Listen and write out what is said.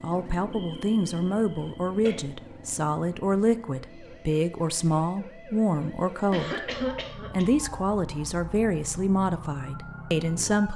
All palpable things are mobile or rigid, solid or liquid, big or small, warm or cold. And these qualities are variously modified. In some